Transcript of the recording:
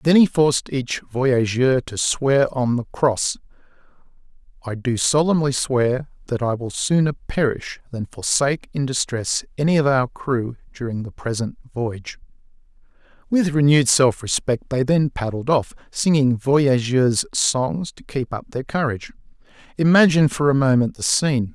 Then he forced each voyageur to swear on the cross, "I do solemnly swear that I will sooner perish than forsake in distress any of our crew during the present voyage." With renewed self-respect, they then paddled off, singing voyageurs' songs to keep up their courage. Imagine for a moment the scene.